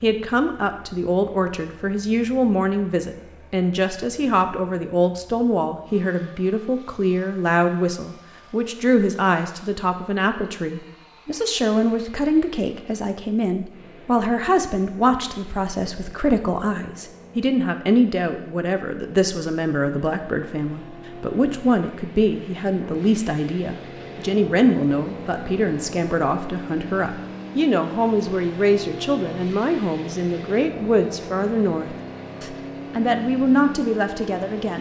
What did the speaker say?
He had come up to the old orchard for his usual morning visit, and just as he hopped over the old stone wall, he heard a beautiful, clear, loud whistle, which drew his eyes to the top of an apple tree. Mrs. Sherwin was cutting the cake as I came in, while her husband watched the process with critical eyes. He didn't have any doubt whatever that this was a member of the Blackbird family, but which one it could be he hadn't the least idea. Jenny Wren will know, thought Peter, and scampered off to hunt her up. You know, home is where you raise your children, and my home is in the great woods farther north. And that we were not to be left together again.